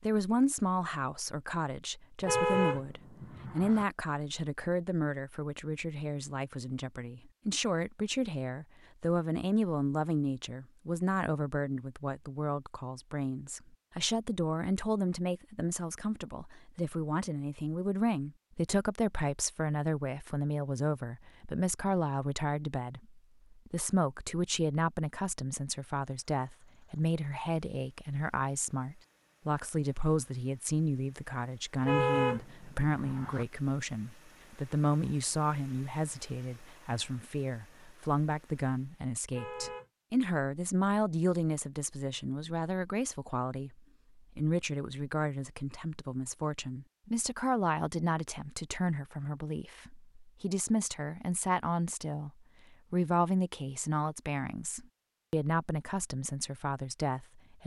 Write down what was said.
There was one small house or cottage just within the wood, and in that cottage had occurred the murder for which Richard Hare's life was in jeopardy. In short, Richard Hare, though of an amiable and loving nature, was not overburdened with what the world calls brains. I shut the door and told them to make themselves comfortable, that if we wanted anything we would ring. They took up their pipes for another whiff when the meal was over, but Miss Carlyle retired to bed. The smoke, to which she had not been accustomed since her father's death, had made her head ache and her eyes smart. Locksley deposed that he had seen you leave the cottage, gun in hand, apparently in great commotion. That the moment you saw him you hesitated, as from fear, flung back the gun, and escaped. In her, this mild yieldingness of disposition was rather a graceful quality. In Richard it was regarded as a contemptible misfortune. Mr. Carlyle did not attempt to turn her from her belief. He dismissed her and sat on still, revolving the case in all its bearings. He had not been accustomed since her father's death,